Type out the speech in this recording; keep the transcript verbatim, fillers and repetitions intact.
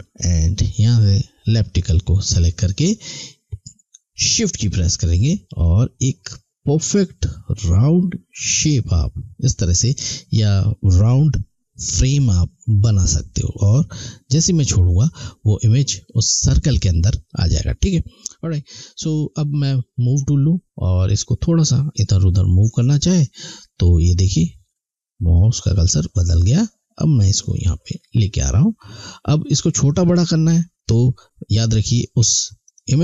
And यहाँ से left tackle को सेलेक्ट करके शिफ्ट की प्रेस करेंगे और एक परफेक्ट राउंड शेप आप इस तरह से या राउंड फ्रेम आप बना सकते हो और जैसे मैं छोड़ूंगा वो इमेज उस सर्कल के अंदर आ जाएगा। ठीक है, ऑलराइट। सो अब मैं मूव टूल लूँ और इसको थोड़ा सा इधर उधर मूव करना चाहे तो ये देखिए माउस का कर्सर बदल गया। अब मैं इसको यहाँ पे लेके आ रहा हूँ। अब इसको छोटा बड़ा करना है तो याद रखिए उस